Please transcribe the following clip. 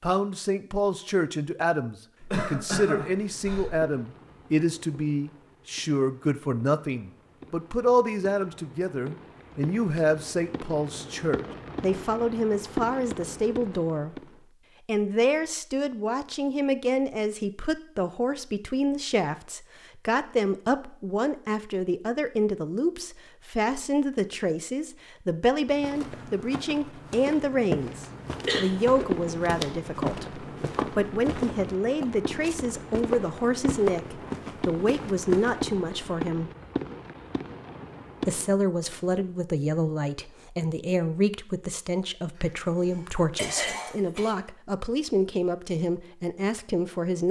Pound St. Paul's Church into atoms and consider any single atom, it is to be sure good for nothing. But put all these atoms together and you have St. Paul's Church. They followed him as far as the stable door, and there stood watching him again as he put the horse between the shafts, got them up one after the other into the loops, fastened the traces, the belly band, the breeching, and the reins. The yoke was rather difficult, but when he had laid the traces over the horse's neck, the weight was not too much for him. The cellar was flooded with a yellow light, and the air reeked with the stench of petroleum torches. In a block, a policeman came up to him and asked him for his